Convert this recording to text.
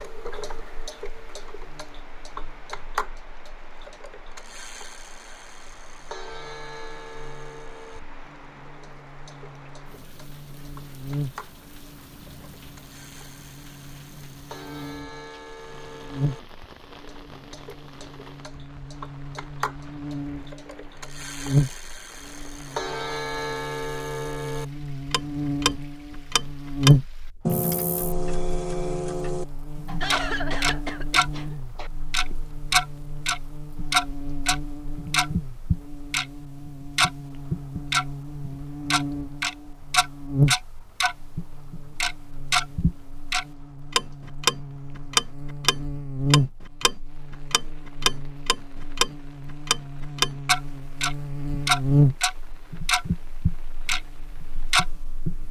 (no speech)